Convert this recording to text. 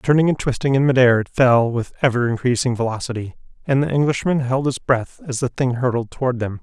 Turning and twisting in midair, it fell with ever-increasing velocity, and the Englishman held his breath as the thing hurtled toward them.